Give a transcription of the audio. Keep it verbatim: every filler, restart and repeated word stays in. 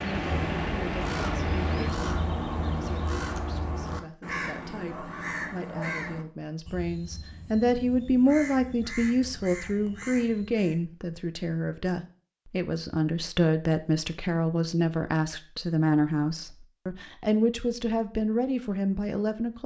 I guess it's befitting to say that persuasive methods of that type might addle the old man's brains, and that he would be more likely to be useful through greed of gain than through terror of death. It was understood that Mister Carroll was never asked to the Manor House, and which was to have been ready for him by eleven o'clock.